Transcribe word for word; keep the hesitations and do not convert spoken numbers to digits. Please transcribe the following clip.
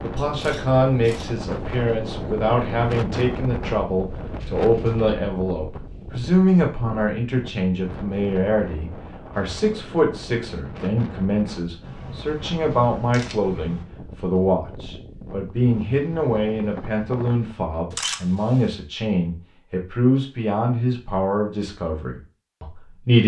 The Pasha Khan makes his appearance without having taken the trouble to open the envelope. Presuming upon our interchange of familiarity, our six-foot sixer then commences searching about my clothing for the watch, but being hidden away in a pantaloon fob and minus a chain, it proves beyond his power of discovery. Needing